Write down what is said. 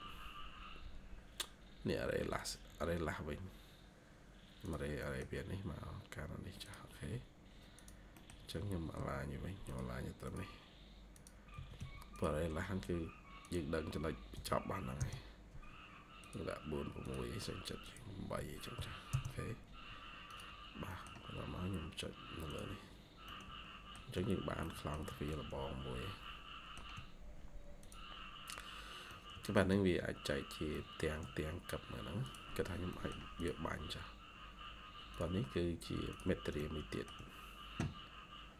nè array là mình array biển này mà cả nó đi chả ok chẳng nhưng mà là như vậy nhưng là như tầm này và đây là hắn cứ dựng đằng cho nó chọc bàn này là 4 của mùi sẽ chật 7 trong chẳng ok 3 là máu nhầm chật nó lớn này chẳng những bạn khỏng thì là bò mùi các bạn đang vì ai chạy chỉ tiếng cập mà nó cái thằng nhưng ai việc bàn chả cònนี้คือchỉ metri mi tiệt